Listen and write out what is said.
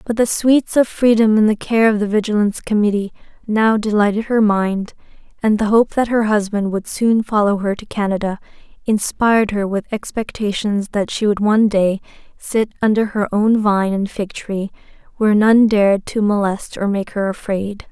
But the sweets of freedom in the care of the Vigilance Committee now delighted her mind, and the hope that her husband would soon follow her to Canada inspired her with expectations that she would one day sit under her own vine and fig tree, where none dared to molest or make her afraid.